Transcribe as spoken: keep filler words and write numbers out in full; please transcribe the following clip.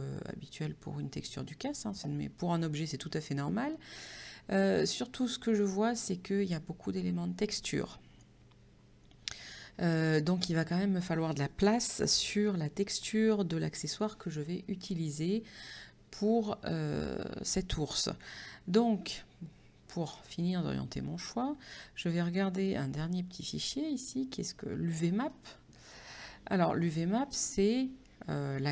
euh, habituel pour une texture Ducasse, hein, mais pour un objet c'est tout à fait normal. Euh, surtout ce que je vois, c'est qu'il y a beaucoup d'éléments de texture. Euh, donc il va quand même me falloir de la place sur la texture de l'accessoire que je vais utiliser pour euh, cet ours. Donc pour finir d'orienter mon choix, je vais regarder un dernier petit fichier ici, qu'est-ce que l'U V Map. Alors l'U V Map, c'est euh, la